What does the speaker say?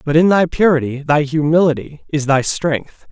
But in thy purity, thy humility is thy strength.